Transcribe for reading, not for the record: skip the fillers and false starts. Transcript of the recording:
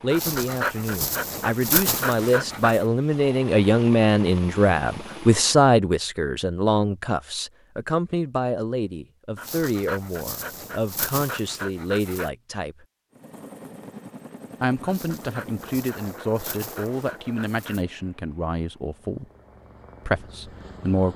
Late in the afternoon, I reduced my list by eliminating a young man in drab, with side whiskers and long cuffs, accompanied by a lady of 30 or more, of consciously ladylike type. I am confident to have included and exhausted all that human imagination can rise or fall. Preface. The more